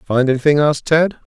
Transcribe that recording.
Find anything else, Ted?